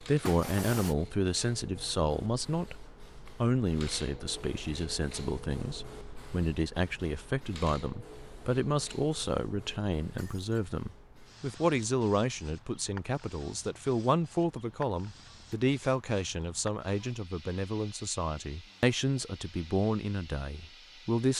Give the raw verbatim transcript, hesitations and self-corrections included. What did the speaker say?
Therefore, an animal through the sensitive soul must not only receive the species of sensible things when it is actually affected by them, but it must also retain and preserve them. With what exhilaration it puts in capitals that fill one-fourth of a column the defalcation of some agent of a benevolent society. Nations are to be born in a day. Will this